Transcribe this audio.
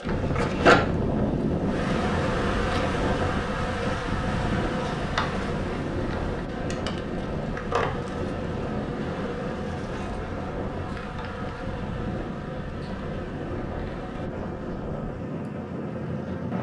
(no speech)